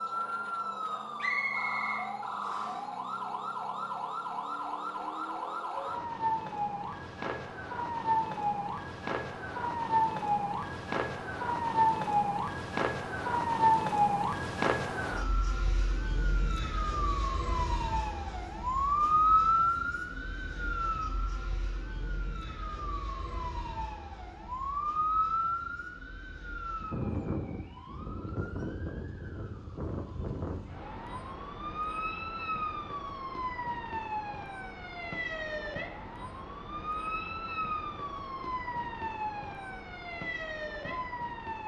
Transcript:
(no speech)